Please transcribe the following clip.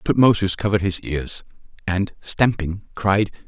Tutmosis covered his ears, and, stamping, cried,